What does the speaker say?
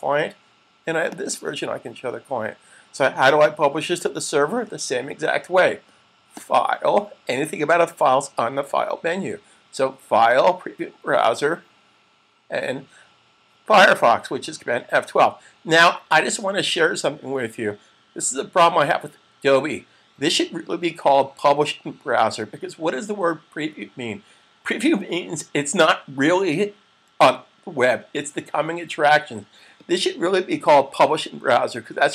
client, and I have this version I can show the client. So how do I publish this to the server? The same exact way. File, anything about a file's on the File menu. So File, Preview Browser, and Firefox, which is Command F12. Now, I just want to share something with you. This is a problem I have with Adobe. This should really be called Publish in Browser, because what does the word preview mean? Preview means it's not really on the web. It's the coming attractions. This should really be called Publish in Browser, because that's